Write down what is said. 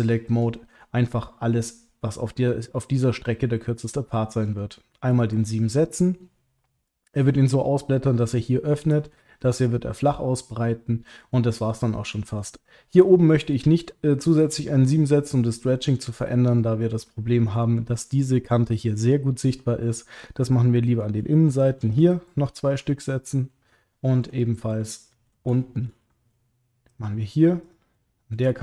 Select Mode einfach alles, was auf dieser Strecke der kürzeste Part sein wird. Einmal den 7 setzen. Er wird ihn so ausblättern, dass er hier öffnet. Das hier wird er flach ausbreiten und das war es dann auch schon fast. Hier oben möchte ich nicht zusätzlich einen 7 setzen, um das Stretching zu verändern, da wir das Problem haben, dass diese Kante hier sehr gut sichtbar ist. Das machen wir lieber an den Innenseiten. Hier noch 2 Stück setzen und ebenfalls unten. Machen wir hier an der Kante